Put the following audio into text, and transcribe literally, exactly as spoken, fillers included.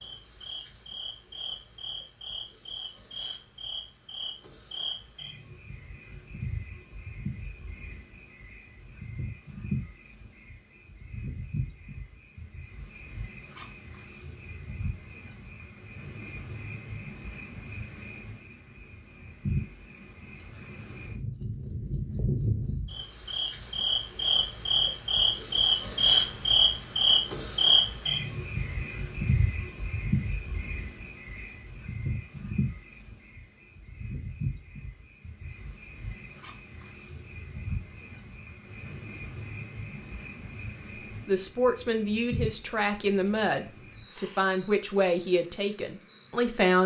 The sportsman viewed his track in the mud to find which way he had taken. He found